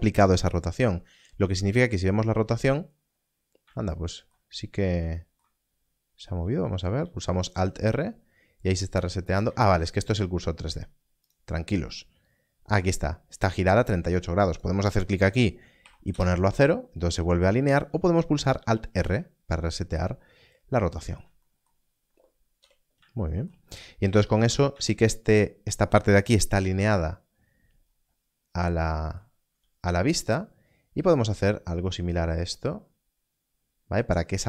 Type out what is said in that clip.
aplicado esa rotación. Lo que significa que si vemos la rotación, anda, pues sí que se ha movido. Vamos a ver, pulsamos Alt-R y ahí se está reseteando. Ah, vale, es que esto es el cursor 3D. Tranquilos. Aquí está girada a 38 grados. Podemos hacer clic aquí y ponerlo a 0, entonces se vuelve a alinear, o podemos pulsar Alt-R para resetear la rotación. Muy bien. Y entonces con eso sí que esta parte de aquí está alineada a la vista, y podemos hacer algo similar a esto, ¿vale? Para que esa